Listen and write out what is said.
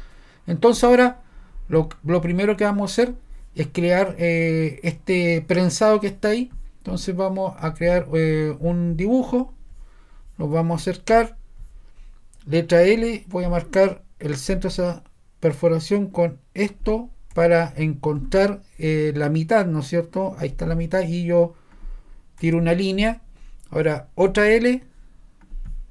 Entonces ahora lo primero que vamos a hacer es crear este prensado que está ahí. Entonces vamos a crear un dibujo, lo vamos a acercar, letra L, voy a marcar el centro de esa perforación con esto para encontrar la mitad, ¿no es cierto? Ahí está la mitad y yo tiro una línea. Ahora otra L,